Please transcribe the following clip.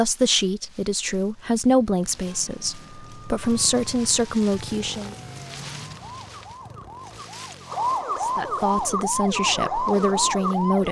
Thus the sheet, it is true, has no blank spaces, but from certain circumlocution that thoughts of the censorship were the restraining motive.